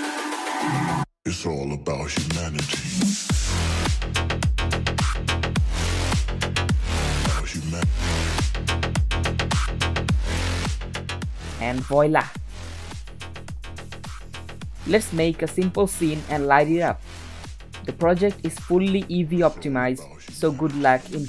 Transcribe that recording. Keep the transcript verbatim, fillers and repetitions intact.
It's all about humanity. About humanity. And voila! Let's make a simple scene and light it up. The project is fully E V optimized, so good luck in